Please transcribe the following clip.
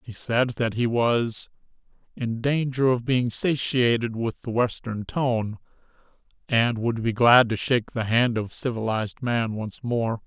He said that he was in danger of being satiated with the Western tone, and would be glad to shake the hand of civilized man once more.